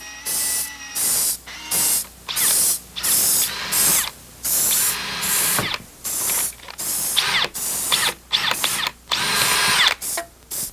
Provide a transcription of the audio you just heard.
(no speech)